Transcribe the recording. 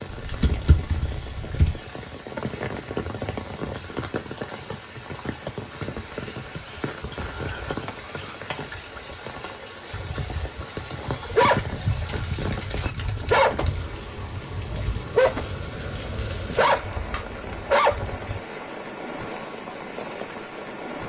(no speech)